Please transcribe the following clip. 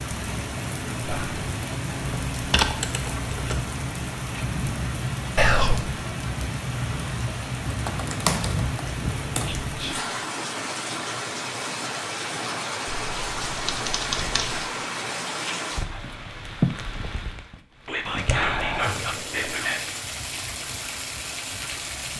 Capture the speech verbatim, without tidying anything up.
(no speech)